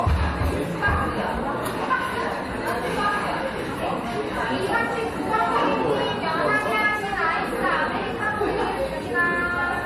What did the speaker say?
(no speech)